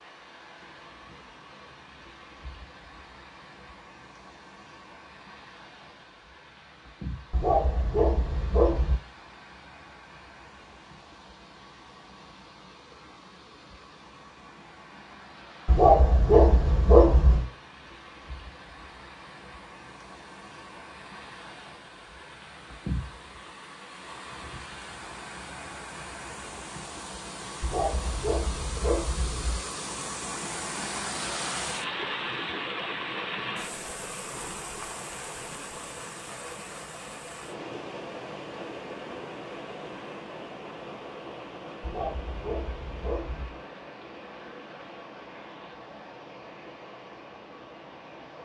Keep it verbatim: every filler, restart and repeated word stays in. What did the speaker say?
(no speech)